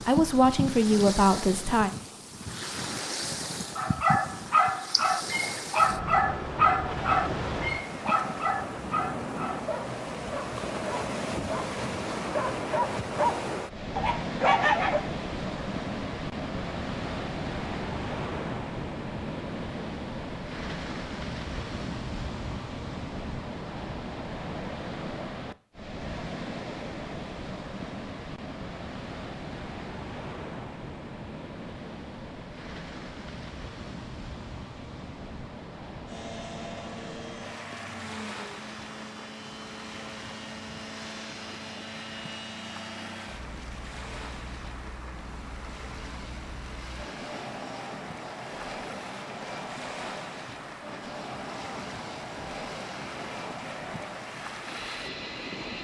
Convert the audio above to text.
I was watching for you about this time.